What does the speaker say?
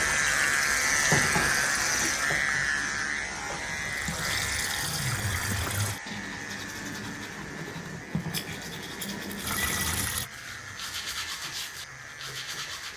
(no speech)